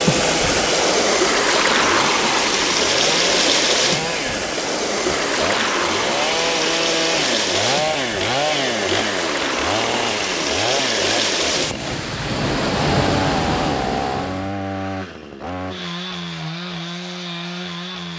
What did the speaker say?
(no speech)